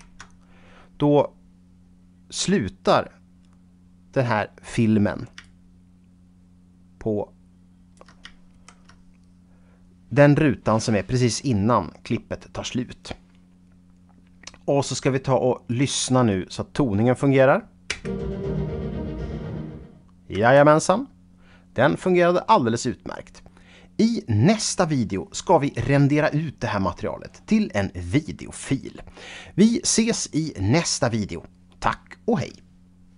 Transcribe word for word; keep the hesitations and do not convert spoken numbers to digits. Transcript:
då slutar den här filmen på den rutan som är precis innan klippet tar slut. Och så ska vi ta och lyssna nu så att toningen fungerar. Jajamensan. Den fungerade alldeles utmärkt. I nästa video ska vi rendera ut det här materialet till en videofil. Vi ses i nästa video. Tack och hej!